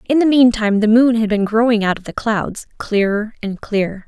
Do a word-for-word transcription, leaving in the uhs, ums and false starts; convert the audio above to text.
In the meantime, the moon had been growing out of the clouds, clearer and clearer.